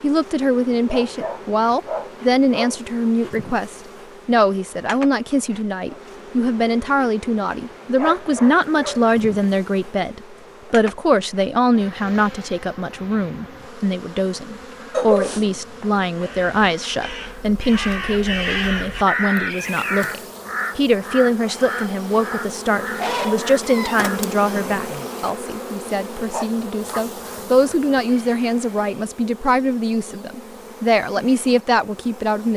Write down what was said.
He looked at her with an impatient, "Well?" Then, in answer to her mute request, "No," he said, "I will not kiss you tonight. You have been entirely too naughty." The rock was not much larger than their great bed, but of course they all knew how not to take up much room, and they were dozing, or at least lying with their eyes shut, and pinching occasionally when they thought Wendy was not looking. Peter, feeling her slip from him, woke with a start, and was just in time to draw her back. "Elsie," he said, proceeding to do so, "those who do not use their hands aright must be deprived of the use of them. There, let me see if that will keep it out of